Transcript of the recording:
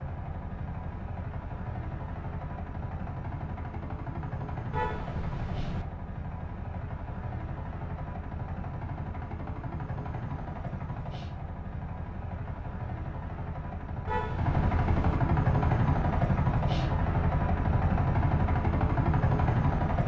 (no speech)